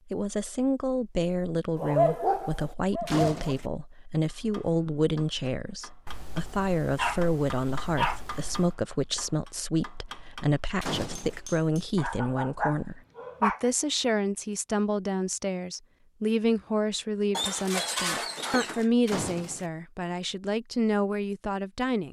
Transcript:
It was a single, bare little room with a white deal table and a few old wooden chairs, a fire of fir wood on the hearth, the smoke of which smelt sweet, and a patch of thick-growing heath in one corner. With this assurance, he stumbled downstairs, leaving Horace relieved to some extent. Not for me to say, sir, but I should like to know where you thought of dining.